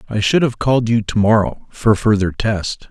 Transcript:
I should have called you tomorrow for further test.